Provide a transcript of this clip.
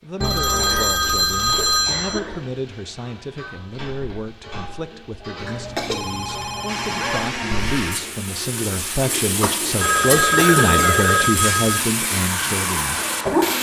The mother of 12 children, she never permitted her scientific and literary work to conflict with her domestic duties, or to detract in the least from the singular affection which so closely united her to her husband and children.